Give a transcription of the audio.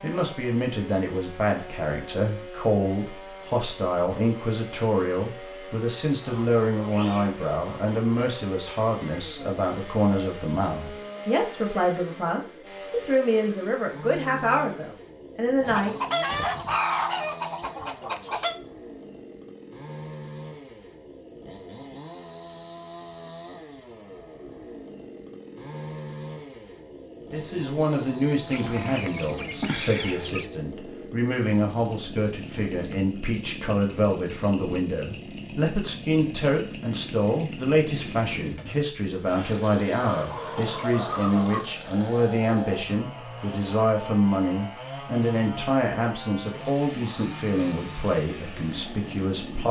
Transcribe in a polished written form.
It must be admitted that it was bad character, cold, hostile, inquisitorial, with a sinister lowering of one eyebrow, and a merciless hardness about the corners of the mouth. "Yes," replied Little Claus. "He threw me into the river a good half hour ago, and in the night..." "This is one of the newest things we have in dolls," said the assistant, removing a hobble-skirted figure in peach-colored velvet from the window. "Leopard skin toque and stole, the latest fashion. Histories about her by the hour, histories in which unworthy ambition, the desire for money, and an entire absence of all decent feeling would play a conspicuous part.